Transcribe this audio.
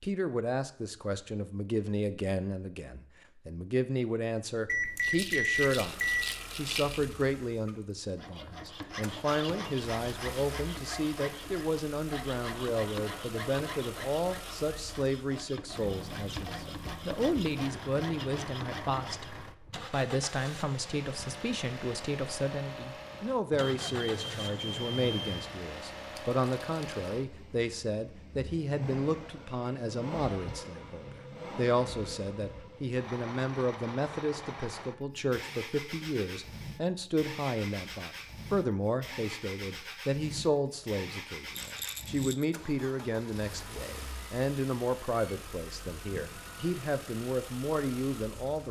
Peter would ask this question of McGivney again and again, and McGivney would answer, "Keep your shirt on." He suffered greatly under the said bonds, and finally his eyes were opened to see that there was an underground railroad for the benefit of all such slavery-sick souls as himself. The old lady's worldly wisdom had passed, by this time, from a state of suspicion to a state of certainty. No very serious charges were made against Lewis, but on the contrary, they said that he had been looked upon as a moderate slaveholder. They also said that he had been a member of the Methodist Episcopal Church for 50 years and stood high in that body. Furthermore, they stated that he sold slaves occasionally. She would meet Peter again the next day, and in a more private place than here. "He'd have been worth more to you than all the